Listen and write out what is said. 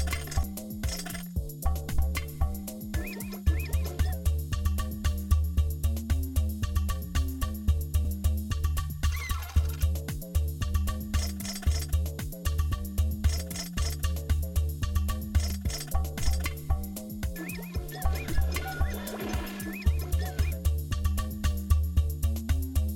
(no speech)